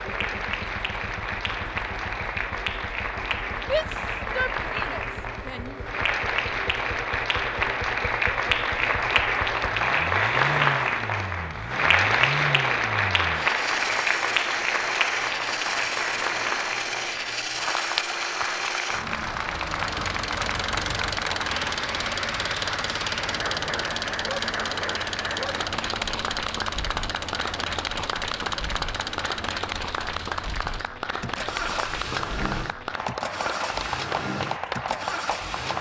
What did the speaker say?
Mr. Penis, can you...